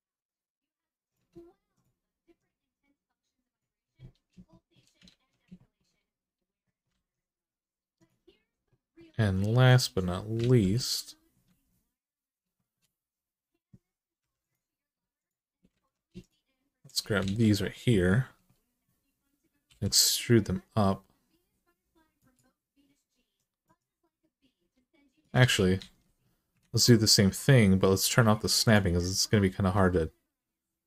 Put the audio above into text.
And last but not least, let's grab these right here, extrude them up. Actually, let's do the same thing, but let's turn off the snapping because it's going to be kind of hard to